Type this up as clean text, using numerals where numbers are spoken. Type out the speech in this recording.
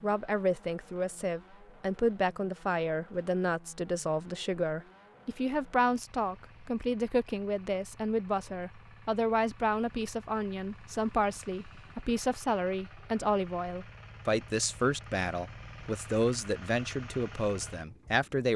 Rub everything through a sieve and put back on the fire with the nuts to dissolve the sugar. If you have brown stock, complete the cooking with this and with butter. Otherwise, brown a piece of onion, some parsley, a piece of celery, and olive oil. Fight this first battle with those that ventured to oppose them. After they